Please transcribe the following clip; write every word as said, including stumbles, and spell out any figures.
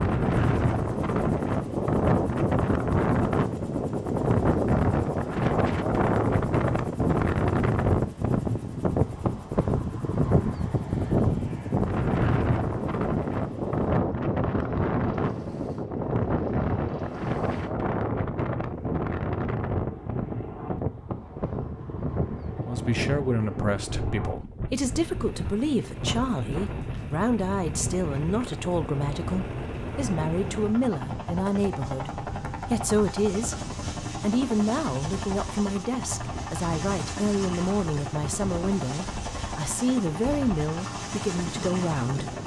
Be sure we're unoppressed people. It is difficult to believe that Charlie, round-eyed still and not at all grammatical, is married to a miller in our neighbourhood. Yet so it is. And even now, looking up from my desk as I write early in the morning at my summer window, I see the very mill beginning to go round.